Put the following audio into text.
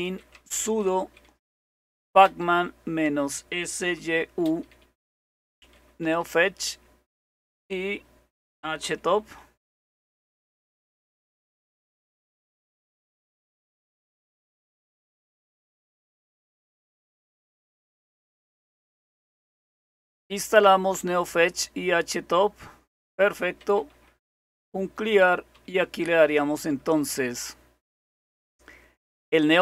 sudo pacman -syu neofetch y htop. Instalamos neofetch y htop. Perfecto. Un clear y aquí le daríamos entonces el